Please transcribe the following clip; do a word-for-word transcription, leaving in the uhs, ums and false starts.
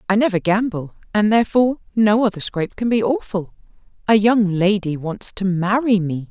I never gamble, and therefore no other scrape can be awful. A young lady wants to marry me.